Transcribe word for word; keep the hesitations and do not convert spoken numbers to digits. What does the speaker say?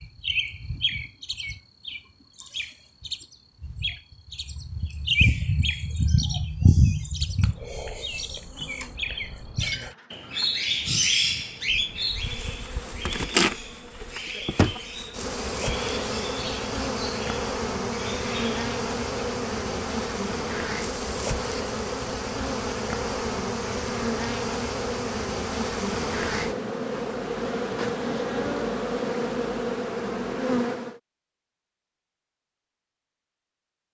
(no speech)